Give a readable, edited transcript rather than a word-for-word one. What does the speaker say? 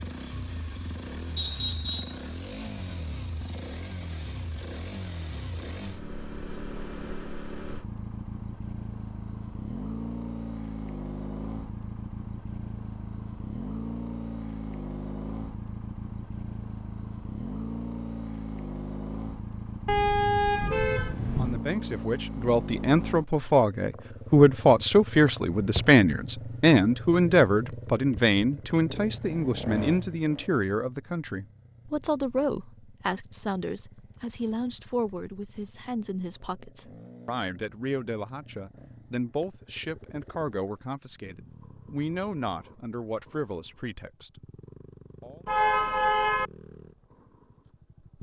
On the banks of which dwelt the anthropophagi who had fought so fiercely with the Spaniards, and who endeavoured, but in vain, to entice the Englishmen into the interior of the country. "What's all the row?" asked Saunders, as he lounged forward with his hands in his pockets. Arrived at Rio de la Hacha, then both ship and cargo were confiscated, we know not under what frivolous pretext.